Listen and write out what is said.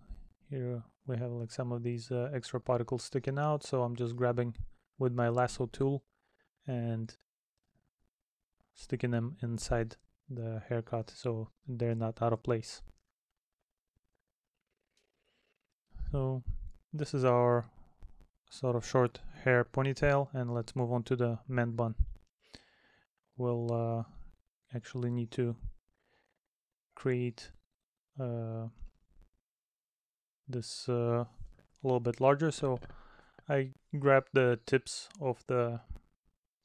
here we have like some of these extra particles sticking out, so I'm just grabbing with my lasso tool and sticking them inside the haircut so they're not out of place. So this is our sort of short hair ponytail, and let's move on to the man bun. We'll actually need to create this a little bit larger, so I grabbed the tips of the